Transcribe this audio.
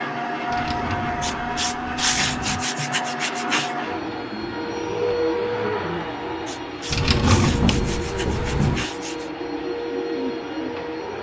(no speech)